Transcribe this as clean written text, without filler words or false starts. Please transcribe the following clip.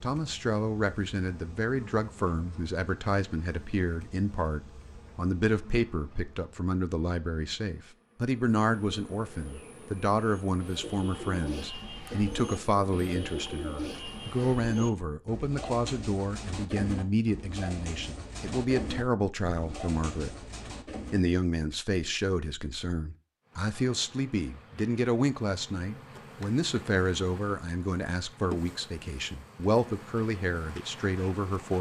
Thomas Strello represented the very drug firm whose advertisement had appeared, in part, on the bit of paper picked up from under the library safe. Letty Bernard was an orphan, the daughter of one of his former friends, and he took a fatherly interest in her. The girl ran over, opened the closet door, and began an immediate examination. "It will be a terrible trial for Margaret." And the young man's face showed his concern. "I feel sleepy. Didn't get a wink last night. When this affair is over, I am going to ask for a week's vacation." A wealth of curly hair that strayed over her forehead